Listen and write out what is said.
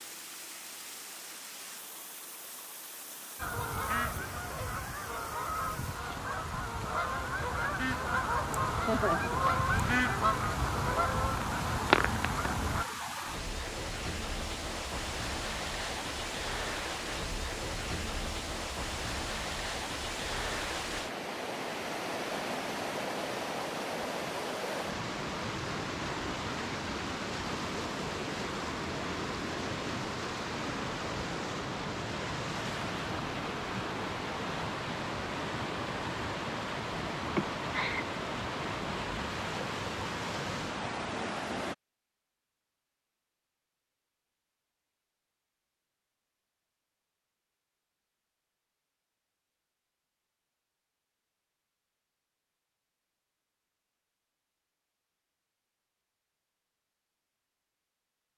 (no speech)